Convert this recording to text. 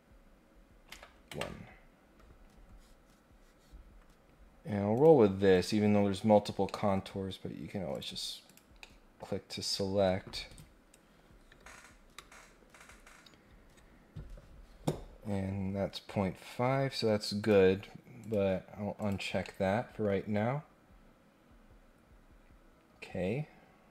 1. And I'll roll with this, even though there's multiple contours, but you can always just click to select. And that's 0.5, so that's good, but I'll uncheck that for right now. Okay,